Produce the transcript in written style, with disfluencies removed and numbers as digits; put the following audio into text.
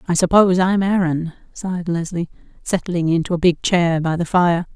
"I suppose I'm Aaron," sighed Leslie, settling into a big chair by the fire.